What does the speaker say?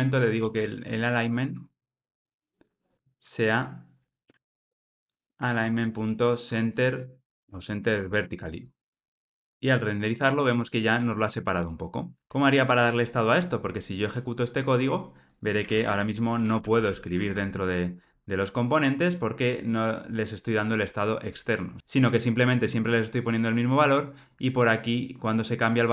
le digo que el alignment sea alignment.center o center vertically. Y al renderizarlo vemos que ya nos lo ha separado un poco. ¿Cómo haría para darle estado a esto? Porque si yo ejecuto este código, veré que ahora mismo no puedo escribir dentro de los componentes porque no les estoy dando el estado externo, sino que simplemente siempre les estoy poniendo el mismo valor y por aquí cuando se cambia el valor